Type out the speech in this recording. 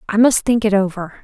I must think it over.